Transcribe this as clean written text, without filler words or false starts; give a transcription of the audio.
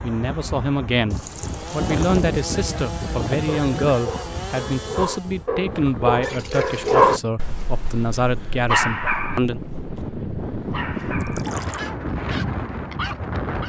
We never saw him again, but we learned that his sister, a very young girl, had been forcibly taken by a Turkish officer of the Nazareth garrison, London.